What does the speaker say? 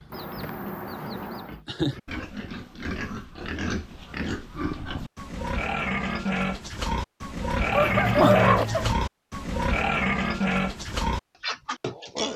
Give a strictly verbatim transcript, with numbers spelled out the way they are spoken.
(no speech)